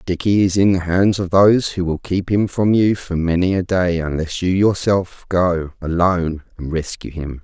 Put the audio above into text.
Dickie is in the hands of those who will keep him from you for many a day unless you yourself go alone and rescue him.